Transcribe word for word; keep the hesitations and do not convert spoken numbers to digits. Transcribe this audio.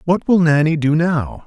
What will Nanny do now?